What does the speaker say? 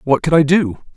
What can I do?